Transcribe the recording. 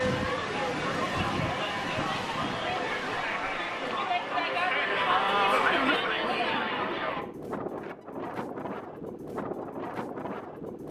(no speech)